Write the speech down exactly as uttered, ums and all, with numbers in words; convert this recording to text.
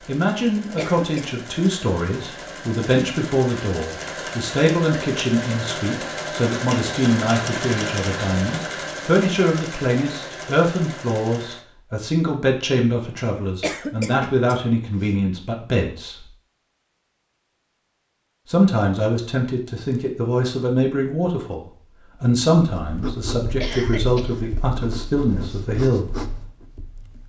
Imagine a cottage of two stories, with a bench before the door, the stable and kitchen en suite, so that Modestine and I could hear each other dining, furniture of the plainest, earthen floors, a single bedchamber for travellers, and that without any convenience but beds. Sometimes I was tempted to think it the voice of a neighbouring waterfall, and sometimes the subjective result of the utter stillness of the hills.